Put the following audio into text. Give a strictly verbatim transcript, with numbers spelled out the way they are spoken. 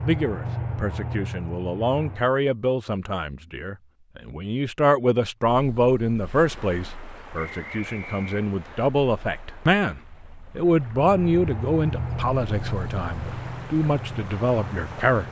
Vigorous persecution will alone carry a bill sometimes, dear. And when you start with a strong vote in the first place, persecution comes in with double effect. Man, it would broaden you to go into politics for a time, do much to develop your character.